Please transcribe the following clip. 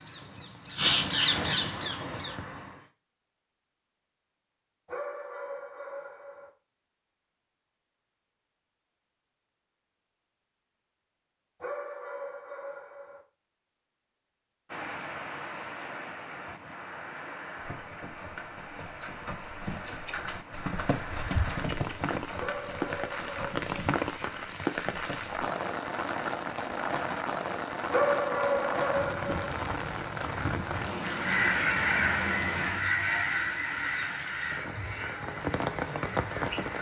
(no speech)